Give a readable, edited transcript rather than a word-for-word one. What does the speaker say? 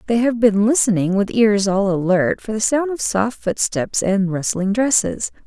They have been listening with ears all alert for the sound of soft footsteps and rustling dresses.